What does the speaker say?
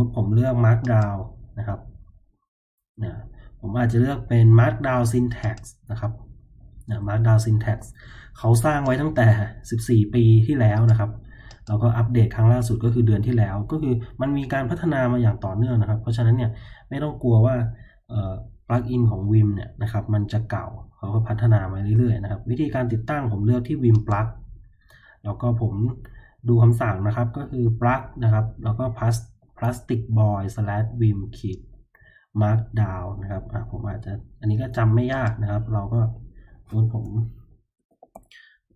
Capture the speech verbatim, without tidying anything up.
ผมเลือก Markdown นะครับเนี่ยผมอาจจะเลือกเป็น Markdown Syntax นะครับเนี่ย Markdown Syntax เขาสร้างไว้ตั้งแต่สิบสี่ปีที่แล้วนะครับเราก็อัปเดตครั้งล่าสุดก็คือเดือนที่แล้วก็คือมันมีการพัฒนามาอย่างต่อเนื่องนะครับเพราะฉะนั้นเนี่ยไม่ต้องกลัวว่าปลั๊กอินของ Vim เนี่ยนะครับมันจะเก่าเขาก็พัฒนามาเรื่อยๆนะครับวิธีการติดตั้งผมเลือกที่ Vim Plug แล้วก็ผมดูคำสั่งนะครับก็คือ plug นะครับแล้วก็ plastic boy slash vim kit markdown นะครับอ่ะผมอาจจะอันนี้ก็จำไม่ยากนะครับเราก็ผม